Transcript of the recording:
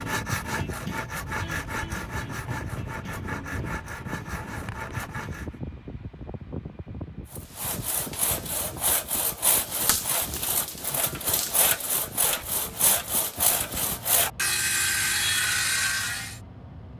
(no speech)